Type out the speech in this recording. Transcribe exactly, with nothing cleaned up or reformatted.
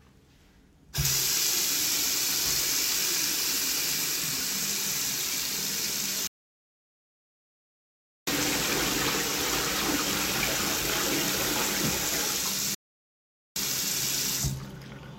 (no speech)